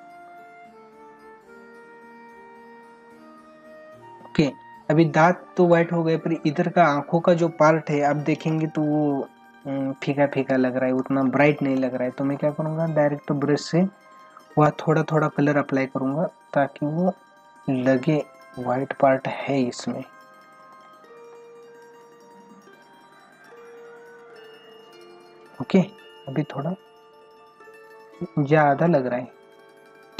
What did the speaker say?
Okay, अभी दांत तो व्हाइट हो गए, पर इधर का आंखों का जो पार्ट है आप देखेंगे तो वो फीका फीका लग रहा है, उतना ब्राइट नहीं लग रहा है। तो मैं क्या करूँगा, डायरेक्ट ब्रश से वह थोड़ा थोड़ा कलर अप्लाई करूँगा ताकि वो लगे वाइट पार्ट है इसमें। ओके, अभी थोड़ा ज़्यादा लग रहा है,